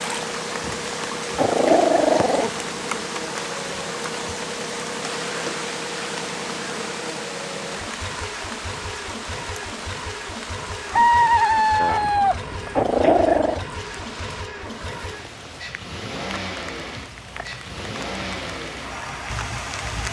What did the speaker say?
(no speech)